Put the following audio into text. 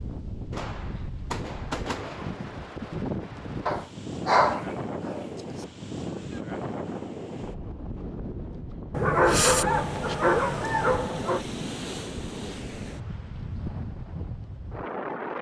(no speech)